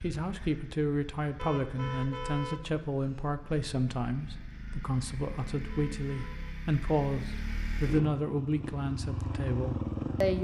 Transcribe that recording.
He's housekeeper to a retired publican and attends a chapel in Park Place sometimes, the constable uttered weightily, and paused, with another oblique glance at the table.